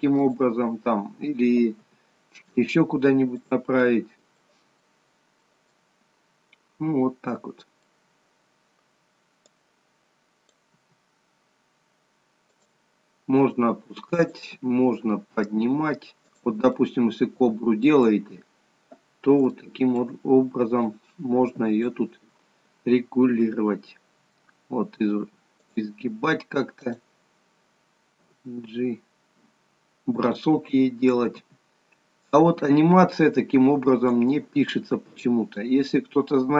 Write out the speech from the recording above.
таким образом там, или еще куда-нибудь направить. Ну, вот так вот. Можно опускать, можно поднимать. Вот, допустим, если кобру делаете, то вот таким образом можно ее тут регулировать. Вот, изгибать как-то. Бросок ей делать. А вот анимация таким образом не пишется почему-то. Если кто-то знает,